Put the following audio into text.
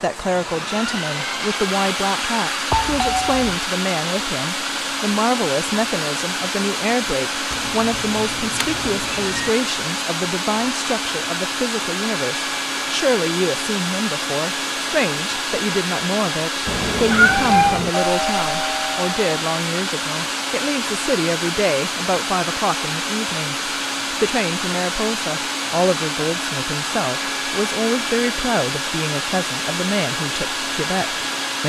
that clerical gentleman with the wide black hat, who was explaining to the man with him the marvelous mechanism of the new air brake, one of the most conspicuous illustrations of the divine structure of the physical universe. Surely you have seen him before. Strange that you did not know of it, when you come from the little town, or did long years ago. It leaves the city every day about 5 o'clock in the evening. The train to Mariposa. Oliver Goldsmith himself was always very proud of being a cousin of the man who took Quebec.